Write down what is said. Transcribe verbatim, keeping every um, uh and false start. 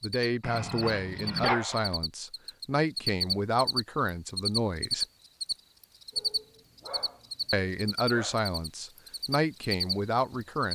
The day passed away in utter silence. Night came without recurrence of the noise. In utter silence. Night came without recurrence.